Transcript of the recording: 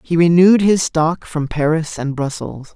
He renewed his stock from Paris and Brussels.